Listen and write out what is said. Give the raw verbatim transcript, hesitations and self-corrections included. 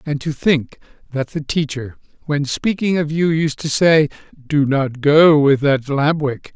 And to think that the teacher, when speaking of you, used to say, "Do not go with that lampwick,"